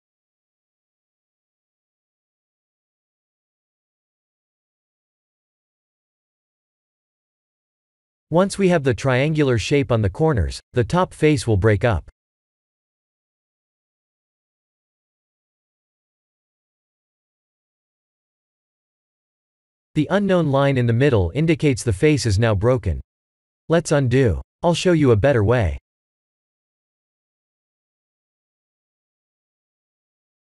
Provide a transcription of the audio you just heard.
Once we have the triangular shape on the corners, the top face will break up. The unknown line in the middle indicates the face is now broken. Let's undo. I'll show you a better way.